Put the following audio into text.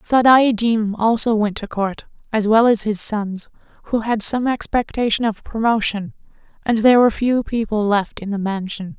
Sadaijin also went to court, as well as his sons, who had some expectation of promotion, and there were few people left in the mansion.